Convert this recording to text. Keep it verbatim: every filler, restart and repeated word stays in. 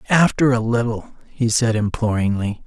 After a little, he said imploringly,